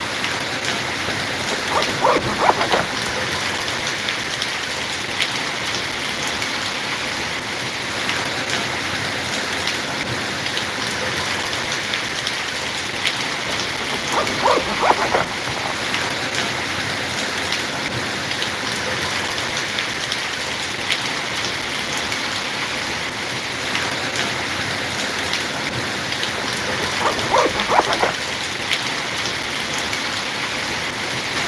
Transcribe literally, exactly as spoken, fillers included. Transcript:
(no speech)